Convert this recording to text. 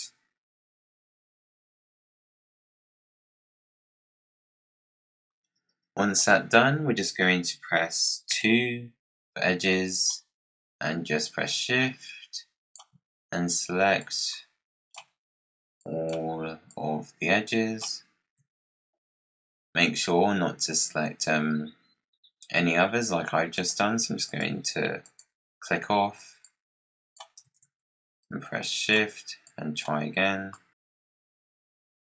Once that's done, we're just going to press 2 for edges and just press Shift and select all of the edges. Make sure not to select any others like I've just done, so I'm just going to click off and press Shift and try again.